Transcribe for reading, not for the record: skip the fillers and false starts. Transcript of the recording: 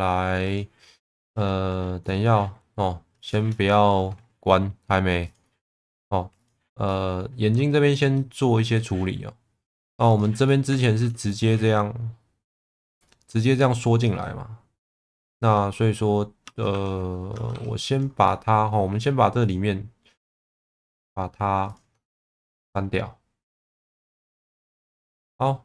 来，等一下哦，先不要关，还没哦。眼睛这边先做一些处理哦。我们这边之前是直接这样缩进来嘛。那所以说，我先把它我们先把这里面把它删掉。好，